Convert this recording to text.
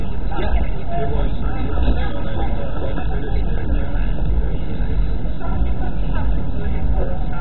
(no speech)